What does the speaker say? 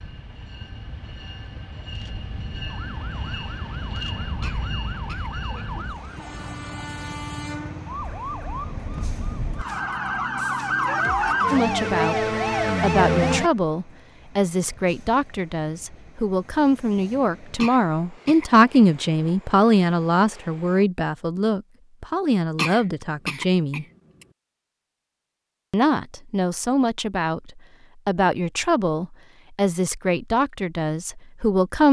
Much about your trouble as this great doctor does, who will come from New York tomorrow. In talking of Jamie, Pollyanna lost her worried, baffled look. Pollyanna loved to talk of Jamie. Not know so much about your trouble as this great doctor does, who will come